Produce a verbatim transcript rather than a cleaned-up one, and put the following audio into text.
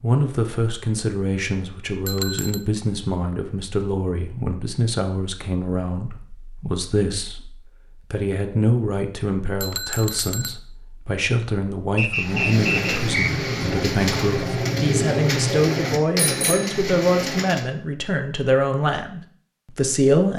One of the first considerations which arose in the business mind of Mister Lorry when business hours came around was this, that he had no right to imperil Tellson's by sheltering the wife of an immigrant prisoner under the bank roof. These having bestowed the boy in accordance with their Lord's commandment returned to their own land. The seal